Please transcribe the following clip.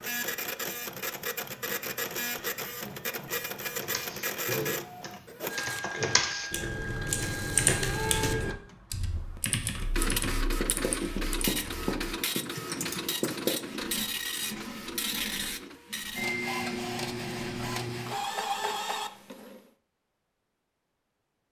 (no speech)